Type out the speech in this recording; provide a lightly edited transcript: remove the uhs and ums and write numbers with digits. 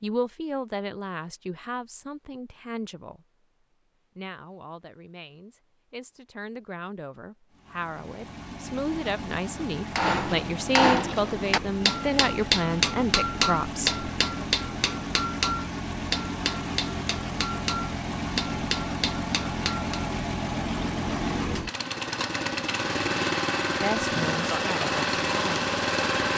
You will feel that at last you have something tangible. Now all that remains is to turn the ground over, harrow it, smooth it up nice and neat, plant your seeds, cultivate them, thin out your plants, and pick the crops. Best known strategy.